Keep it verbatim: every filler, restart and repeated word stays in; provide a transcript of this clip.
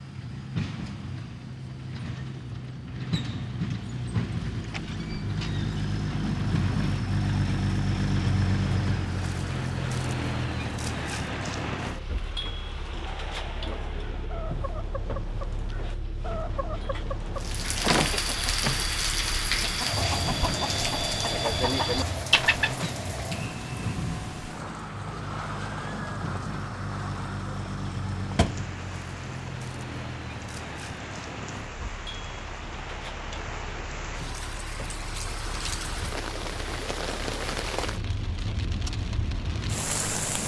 (no speech)